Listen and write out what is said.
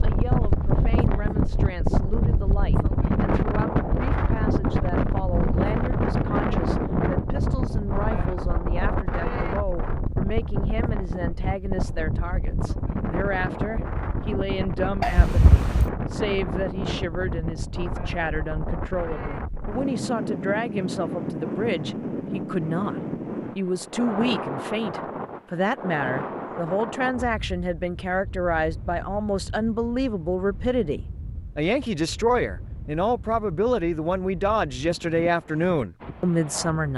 A yell of profane remonstrance saluted the light, and throughout the brief passage that followed, Lanyard was conscious that pistols and rifles on the afterdeck below were making him and his antagonist their targets. Thereafter, he lay in dumb apathy, save that he shivered and his teeth chattered uncontrollably. But when he sought to drag himself up to the bridge, he could not. He was too weak and faint. For that matter, the whole transaction had been characterized by almost unbelievable rapidity. A Yankee destroyer, in all probability the one we dodged yesterday afternoon. Midsummer night.